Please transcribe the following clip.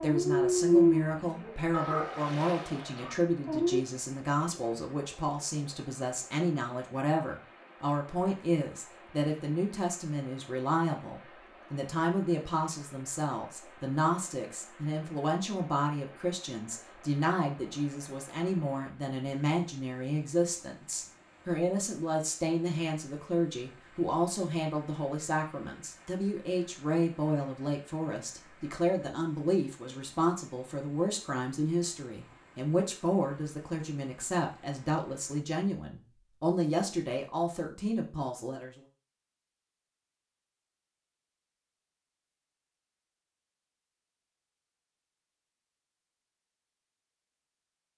There is not a single miracle, parable, or moral teaching attributed to Jesus in the Gospels of which Paul seems to possess any knowledge whatever. Our point is that if the New Testament is reliable, in the time of the apostles themselves, the Gnostics, an influential body of Christians, denied that Jesus was any more than an imaginary existence. Her innocent blood stained the hands of the clergy, who also handled the holy sacraments. W.H. Ray Boyle of Lake Forest declared that unbelief was responsible for the worst crimes in history, and which 4 does the clergyman accept as doubtlessly genuine. Only yesterday, all 13 of Paul's letters were